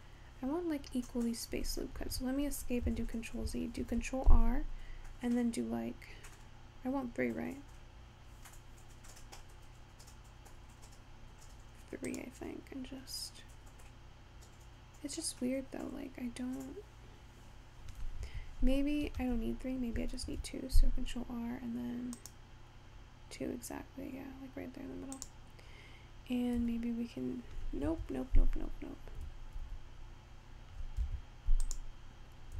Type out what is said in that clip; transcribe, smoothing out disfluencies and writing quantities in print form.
I want like equally spaced loop cuts. So let me escape and do Control Z, do Control R, and then do like, I want 3, right? 3, I think, and just, it's just weird though, like I don't, maybe I don't need 3, maybe I just need 2, so Control R and then 2 exactly, yeah, like right there in the middle. And maybe we can, nope.